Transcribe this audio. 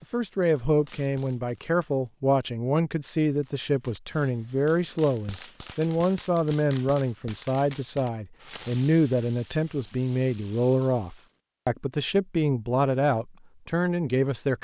The first ray of hope came when by careful watching one could see that the ship was turning very slowly. Then one saw the men running from side to side and knew that an attempt was being made to roll her off. But the ship being blotted out turned and gave us their